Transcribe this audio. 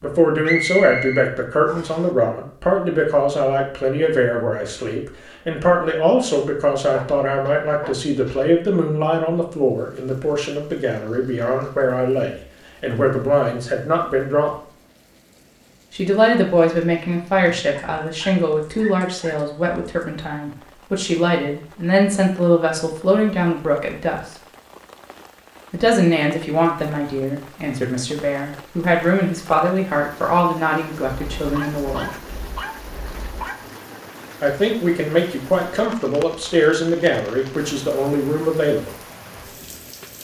Before doing so, I do back the curtains on the rug, partly because I like plenty of air where I sleep, and partly also because I thought I might like to see the play of the moonlight on the floor in the portion of the gallery beyond where I lay, and where the blinds had not been drawn. She delighted the boys by making a fire ship out of the shingle with 2 large sails wet with turpentine, which she lighted, and then sent the little vessel floating down the brook at dusk. "A dozen Nans if you want them, my dear," answered Mr. Bear, who had room in his fatherly heart for all the naughty, neglected children in the world. "I think we can make you quite comfortable upstairs in the gallery, which is the only room available."